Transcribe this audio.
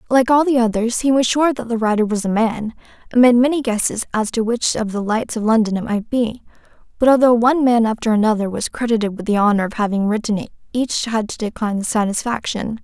Like all the others, he was sure that the rider was a man, and made many guesses as to which of the lights of London it might be. But although one man after another was credited with the honor of having written it, each had to decline the satisfaction.